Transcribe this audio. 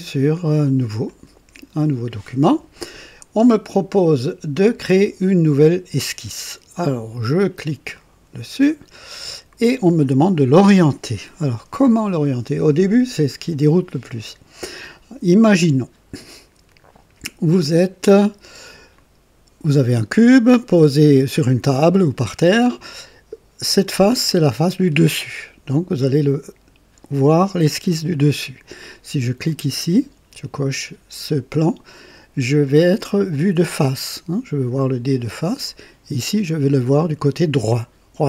Sur un nouveau document, on me propose de créer une nouvelle esquisse. Alors je clique dessus et on me demande de l'orienter. Alors comment l'orienter? Au début, c'est ce qui déroute le plus. Imaginons, vous avez un cube posé sur une table ou par terre. Cette face, c'est la face du dessus. Donc vous allez voir l'esquisse du dessus. Si je clique ici, je coche ce plan, je vais être vu de face. Je vais voir le dé de face. Et ici, je vais le voir du côté droit.